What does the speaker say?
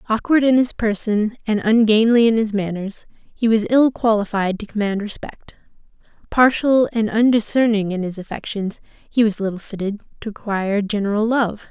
Awkward in his person and ungainly in his manners, he was ill qualified to command respect. Partial and undiscerning in his affections, he was little fitted to acquire general love.